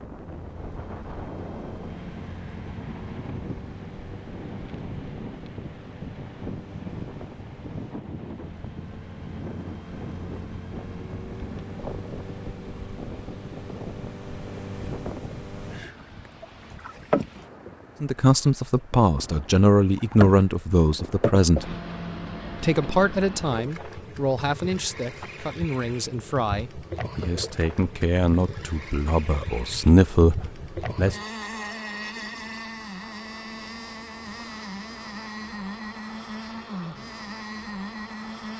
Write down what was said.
The customs of the past are generally ignorant of those of the present. Take a part at a time, roll half an inch thick, cut in rings and fry. He has taken care not to blubber or sniffle, lest...